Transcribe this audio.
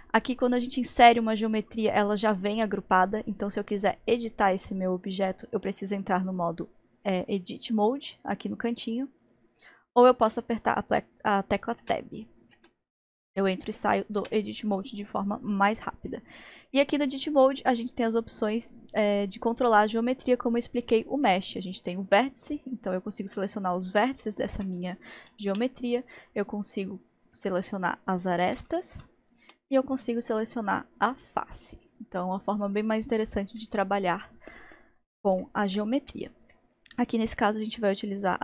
Aqui, quando a gente insere uma geometria, ela já vem agrupada. Então, se eu quiser editar esse meu objeto, eu preciso entrar no modo Edit Mode, aqui no cantinho. Ou eu posso apertar a tecla Tab. Eu entro e saio do Edit Mode de forma mais rápida. E aqui no Edit Mode, a gente tem as opções de controlar a geometria, como eu expliquei o Mesh. A gente tem o vértice, então eu consigo selecionar os vértices dessa minha geometria. Eu consigo selecionar as arestas. E eu consigo selecionar a face. Então, é uma forma bem mais interessante de trabalhar com a geometria. Aqui nesse caso, a gente vai utilizar